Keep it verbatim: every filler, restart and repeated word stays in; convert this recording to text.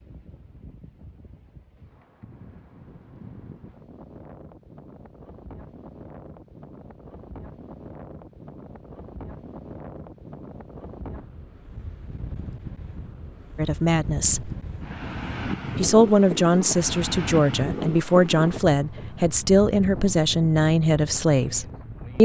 of madness. He sold one of John's sisters to Georgia, and before John fled, had still in her possession nine head of slaves.